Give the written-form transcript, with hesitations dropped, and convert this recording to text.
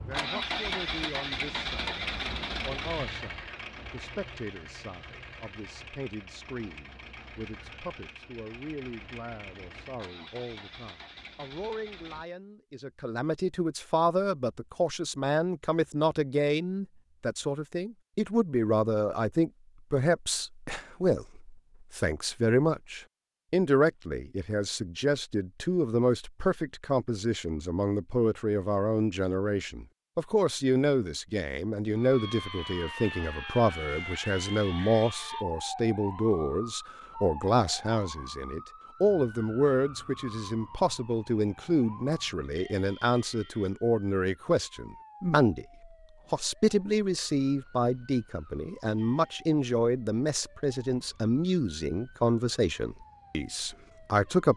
Then what will there be on this side, on our side, the spectator's side of this painted screen, with its puppets who are really glad or sorry all the time? A roaring lion is a calamity to its father, but the cautious man cometh not again, that sort of thing? It would be rather, I think, perhaps, well, thanks very much. Indirectly, it has suggested two of the most perfect compositions among the poetry of our own generation. Of course, you know this game, and you know the difficulty of thinking of a proverb which has no moss or stable doors or glass houses in it, all of them words which it is impossible to include naturally in an answer to an ordinary question. Monday. Hospitably received by D Company and much enjoyed the mess president's amusing conversation. I took up